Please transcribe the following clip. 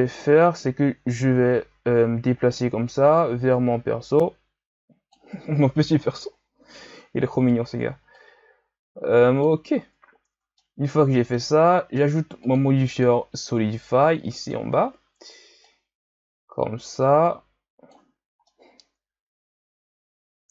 vais faire, c'est que je vais me déplacer comme ça vers mon perso. Mon petit perso. Il est trop mignon ce gars. Ok. Une fois que j'ai fait ça, j'ajoute mon modifier Solidify ici en bas. Comme ça.